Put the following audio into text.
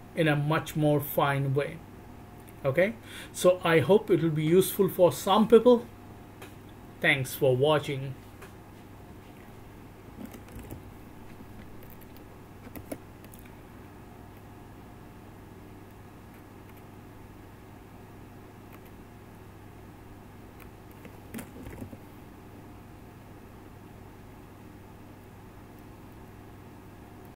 in a much more fine way. Okay, so I hope it will be useful for some people. Thanks for watching.